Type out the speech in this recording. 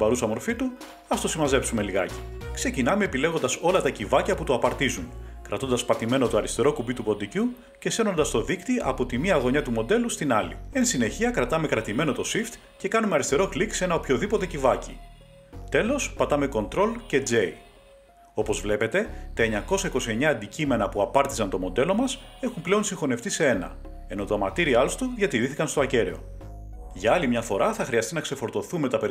παρούσα μορφή του, ας το συμμαζέψουμε λιγάκι. Ξεκινάμε επιλέγοντας όλα τα κυβάκια που το απαρτίζουν, κρατώντας πατημένο το αριστερό κουμπί του ποντικού και σέρνοντας το δείκτη από τη μία γωνιά του μοντέλου στην άλλη. Εν συνεχεία, κρατάμε κρατημένο το Shift και κάνουμε αριστερό κλικ σε ένα οποιοδήποτε κυβάκι. Τέλος, πατάμε Ctrl και J. Όπως βλέπετε, τα 929 αντικείμενα που απάρτιζαν το μοντέλο μας έχουν πλέον συγχωνευτεί σε ένα, ενώ τα materials του διατηρήθηκαν στο ακέραιο. Για άλλη μια φορά θα χρειαστεί να ξεφορτωθούμε τα